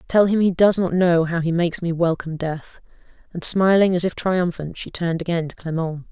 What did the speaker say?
Tell him he does not know how he makes me welcome death." And smiling as if triumphant, she turned again to Clement.